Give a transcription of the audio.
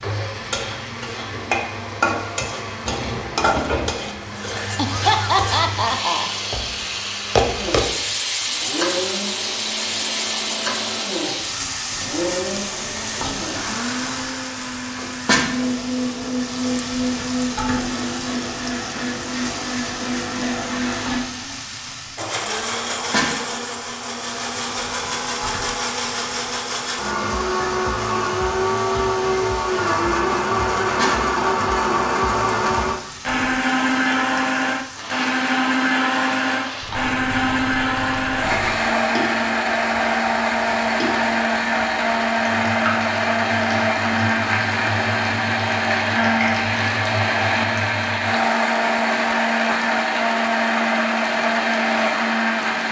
(no speech)